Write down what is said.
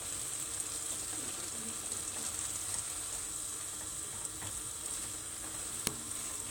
(no speech)